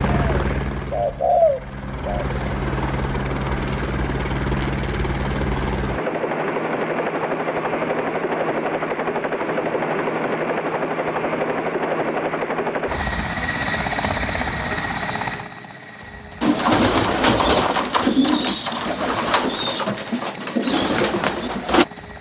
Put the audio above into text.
(no speech)